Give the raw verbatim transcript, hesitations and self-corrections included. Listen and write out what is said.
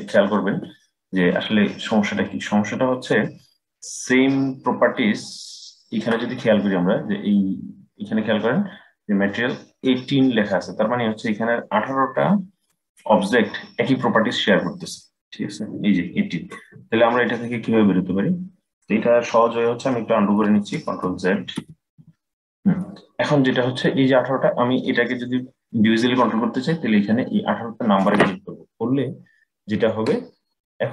খেয়াল করবেন যে আসলে সমস্যাটা কি। সমস্যাটা হচ্ছে সেম প্রপার্টিস এখানে যদি খেয়াল করি আমরা, যে এই এখানে খেয়াল করেন যে ম্যাটেরিয়াল এইটিন লেখা আছে, তার মানে হচ্ছে এখানে আঠারোটা অবজেক্ট একই প্রপার্টিস শেয়ার করতেছে, ঠিক আছে, এই যে এইটিন। তাহলে আমরা এটা থেকে কিভাবে বেরোতে পারি? এটা সহজ হয়ে হচ্ছে, আমি একটু আন্ডু করে নিচ্ছি, কন্ট্রোল জেড। এখন যেটা হচ্ছে এই যে আঠারোটা, আমি এটাকে যদি ইন্ডিভিজুয়ালি কন্ট্রোল করতে চাই তাহলে এখানে এই আঠারোটা নাম্বারে ক্লিক করবো, করলে যেটা হবে